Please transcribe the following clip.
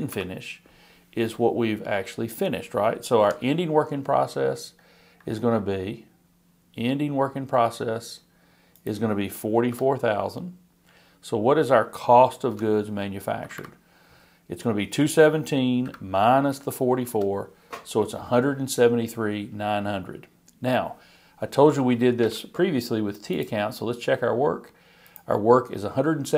finish is what we've actually finished, right? So our ending work in process is going to be, 44,000. So what is our cost of goods manufactured? It's going to be 217 minus the 44, so it's 173,900. Now, I told you we did this previously with T account, so let's check our work. Our work is 173,900.